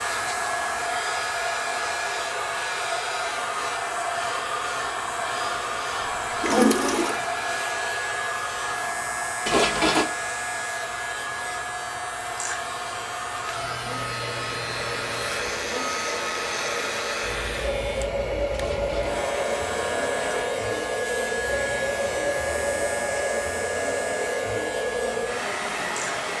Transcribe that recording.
(no speech)